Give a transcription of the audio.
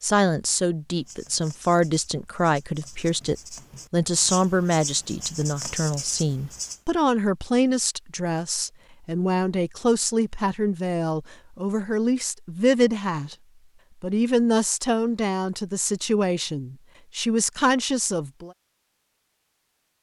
silence so deep that some far-distant cry could have pierced it, lent a somber majesty to the nocturnal scene. Put on her plainest dress and wound a closely patterned veil over her least vivid hat. But even thus toned down to the situation, she was conscious of